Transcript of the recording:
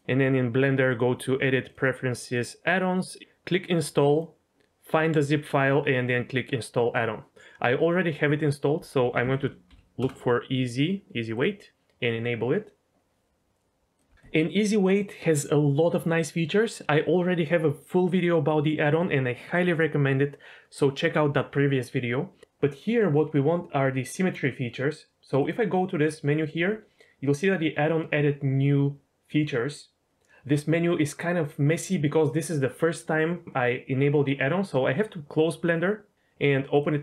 And then in Blender, go to Edit Preferences, Add-ons, click Install, find the zip file, and then click Install Add-on. I already have it installed, so I'm going to look for Easy Weight and enable it. And Easy Weight has a lot of nice features. I already have a full video about the add-on and I highly recommend it, so check out that previous video. But here what we want are the symmetry features. So if I go to this menu here, you'll see that the add-on added new features. This menu is kind of messy because this is the first time I enable the add-on, so I have to close Blender and open it